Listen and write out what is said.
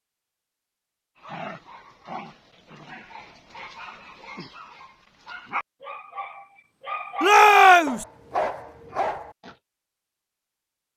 Loose!